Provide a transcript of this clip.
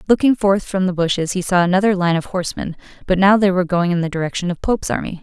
Looking forth from the bushes, he saw another line of horsemen, but now they were going in the direction of Pope's army.